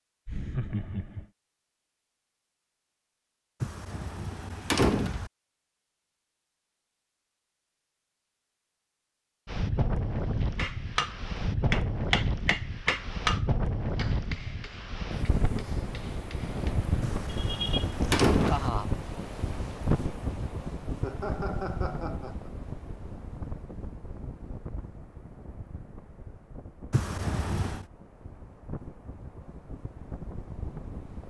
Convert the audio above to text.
(no speech)